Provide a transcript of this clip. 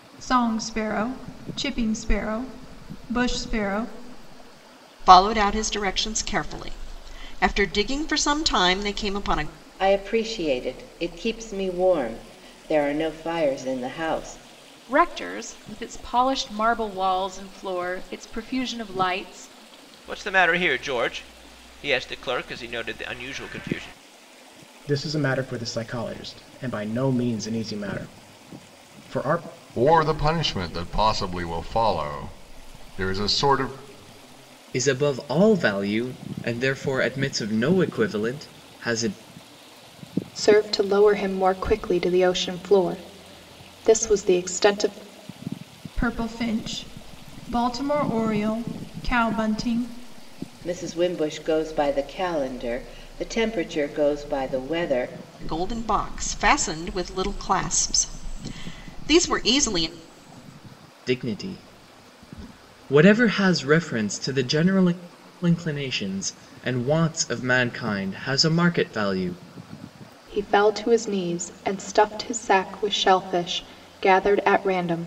song sparrow, chipping sparrow, bush sparrow. Followed out his directions carefully. After digging for some time, they came upon a... I appreciate it. It keeps me warm. There are no fires in the house. Rector's, with its polished marble walls and floor, its profusion of lights. What's the matter here, George? He asked the clerk as he noted the unusual confusion. This is a matter for the psychologist, and by no means an easy matter. Or the punishment that possibly will follow. There is a sort of... is above all value, and therefore admits of no equivalent, has it served to lower him more quickly to the ocean floor. This was the extent of... Purple finch, Baltimore oriole, cow bunting. Mrs. Wimbush goes by the calendar. The temperature goes by the weather. A golden box fastened with little clasps. These were easily... dignity. Whatever has reference to the general inclinations and wants of mankind has a market value. He fell to his knees and stuffed his sack with shellfish, gathered at random